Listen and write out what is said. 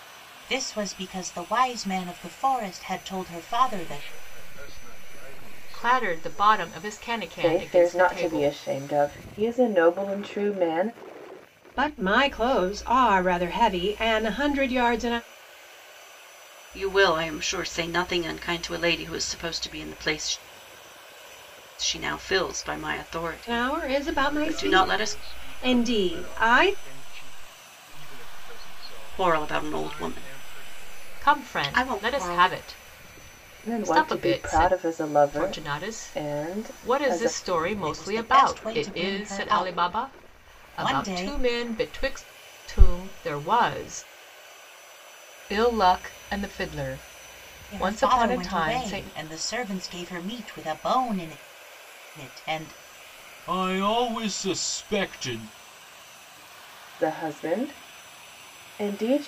This was because the wise man of the forest had told her father that clattered the bottom of his candy can against the table. There's not to be ashamed of. He is a noble and true man. But my clothes are rather heavy, and 100 yards and a... You will, I am sure, say nothing unkind to a lady who is supposed to be in the place she now fills by my authority. An hour is about my speed. Do not let us... Indeed, I... quarrel about an old woman. Come, friend, I won't let us have it. And stop a bit, proud of as a lover. Fortunatus. And what is this story mostly about? It is, said Ali Baba, about two men betwixt whom there was ill luck and the fiddler. Once upon a time, and the servants gave her meat with a bone in it, and I always suspected the husband. Indeed,